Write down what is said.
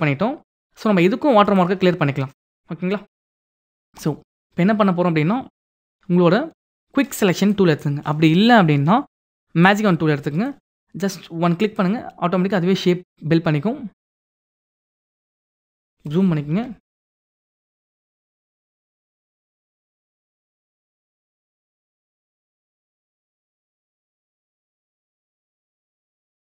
பண்ணிட்டோம். ஸோ நம்ம இதுக்கும் வாட்டர் மார்க்கை கிளியர் பண்ணிக்கலாம். ஓகேங்களா? ஸோ இப்போ என்ன பண்ண போகிறோம் அப்படின்னா, உங்களோட குவிக் செலெக்ஷன் டூல் எடுத்துங்க. அப்படி இல்லை அப்படின்னா மேஜிக் ஆன் டூல் எடுத்துக்கங்க. ஜஸ்ட் ஒன் கிளிக் பண்ணுங்கள், ஆட்டோமேட்டிக்காக அதுவே ஷேப் பில்ட் பண்ணிக்கும். ஜூம் பண்ணிக்கோங்க.